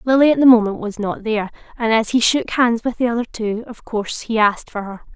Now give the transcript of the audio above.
Lily at the moment was not there, and as he shook hands with the other two, of course he asked for her.